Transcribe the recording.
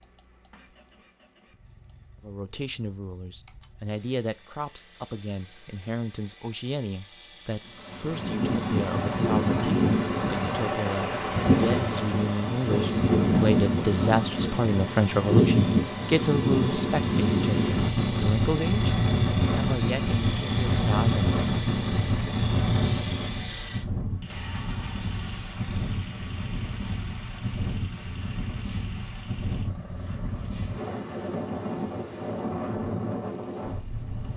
of a rotation of rulers, an idea that crops up again in Harrington's Oceania, that first utopia of a sovereign people, a utopia that Cobbett, as we knew in English, who played a disastrous part in the French Revolution, gets a little respect in Utopia. The wrinkled age? Never yet in Utopia set eyes on it.